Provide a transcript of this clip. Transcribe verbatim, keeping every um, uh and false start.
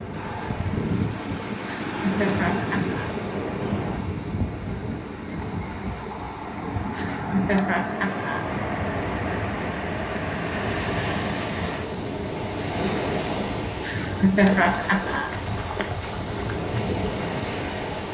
(no speech)